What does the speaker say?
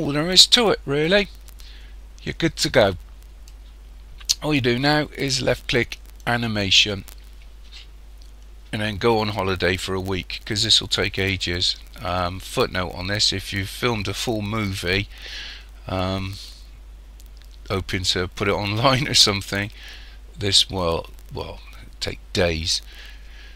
all there is to it, really. You're good to go. All you do now is left click animation and then go on holiday for a week, because this will take ages. Footnote on this: if you've filmed a full movie, hoping to put it online or something, this will take days.